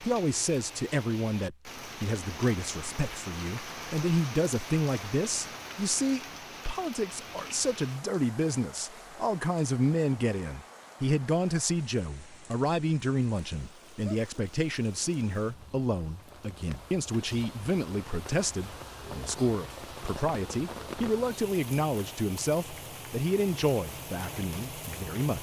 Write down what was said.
He always says to everyone that he has the greatest respect for you, and then he does a thing like this? You see, politics are such a dirty business. All kinds of men get in. He had gone to see Joe, arriving during luncheon, in the expectation of seeing her alone again, against which he vehemently protested. On the score of propriety, he reluctantly acknowledged to himself that he had enjoyed the afternoon very much.